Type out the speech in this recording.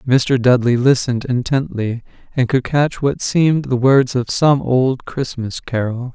Mr. Dudley listened intently, and could catch what seemed the words of some old Christmas carol.